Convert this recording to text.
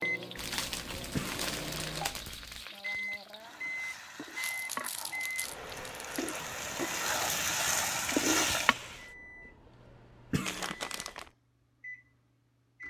bawang merah,